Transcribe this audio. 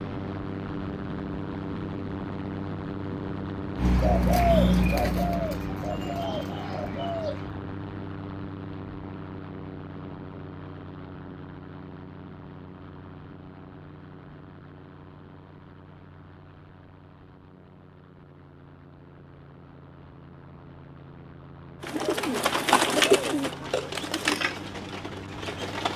(no speech)